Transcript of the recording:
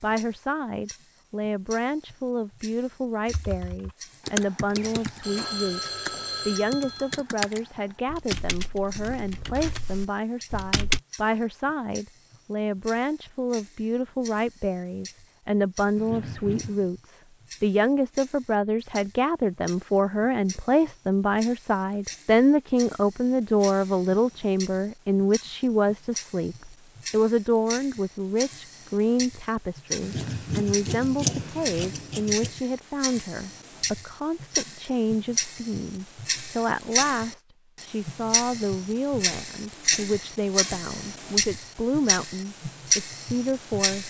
By her side lay a branch full of beautiful ripe berries, and the bundle of sweet roots. The youngest of her brothers had gathered them for her and placed them by her side. By her side lay a branch full of beautiful ripe berries, and the bundle of sweet roots. The youngest of her brothers had gathered them for her and placed them by her side. Then the king opened the door of a little chamber in which she was to sleep. It was adorned with rich green tapestry, and resembled the cave in which she had found her. A constant change of scene, till at last she saw the real land to which they were bound, with its blue mountains, its cedar forest,